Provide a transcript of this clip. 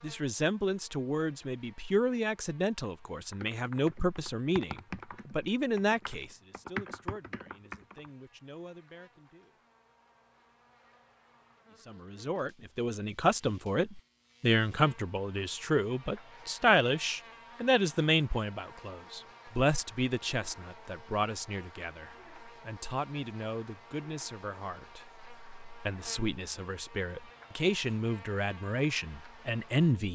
This resemblance to words may be purely accidental, of course, and may have no purpose or meaning, but even in that case, it is still extraordinary and is a thing which no other bear can do. The summer resort, if there was any custom for it. They are uncomfortable, it is true, but stylish, and that is the main point about clothes. Blessed be the chestnut that brought us near together, and taught me to know the goodness of her heart and the sweetness of her spirit. Vacation moved her admiration and envy